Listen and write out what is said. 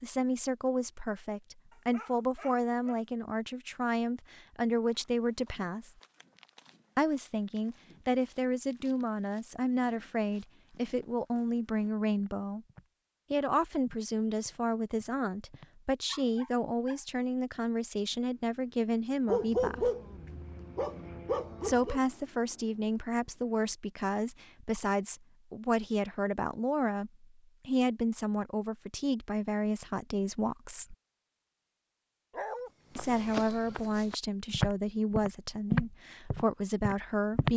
The semicircle was perfect, and full before them like an arch of triumph under which they were to pass. I was thinking that if there is a doom on us, I'm not afraid if it will only bring a rainbow." He had often presumed as far with his aunt, but she, though always turning the conversation, had never given him a rebuff. So passed the first evening, perhaps the worst because, besides what he had heard about Laura, he had been somewhat over-fatigued by various hot days' walks. This had, however, obliged him to show that he was attending, for it was about her